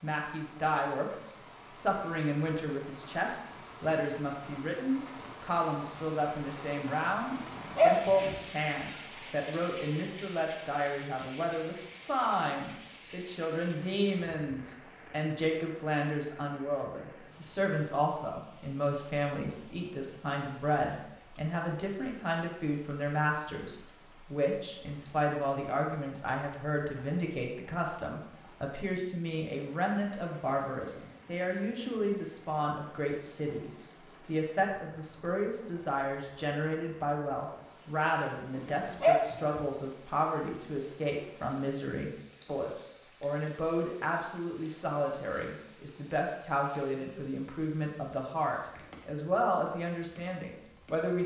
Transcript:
Mackey's dye works. Suffering in winter with his chest. Letters must be written. Columns filled up in the same round. Simple hand that wrote in Mr. Lett's diary how the weather was fine, the children demons, and Jacob Flanders unworldly. The servants also, in most families, eat this kind of bread, and have a different kind of food from their masters, which, in spite of all the arguments I have heard to vindicate the custom, appears to me a remnant of barbarism. They are usually the spawn of great cities, the effect of the spurious desires generated by wealth, rather than the desperate struggles of poverty to escape from misery. Or an abode absolutely solitary is the best calculated for the improvement of the heart as well as the understanding. Whether we